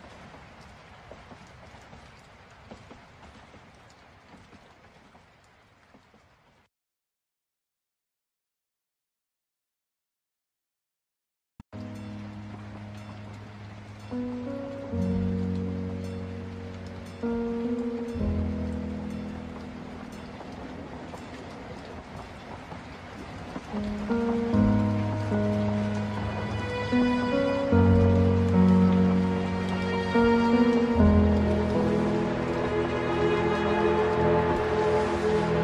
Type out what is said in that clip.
(no speech)